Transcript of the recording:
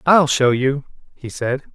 "I'll show you," he said.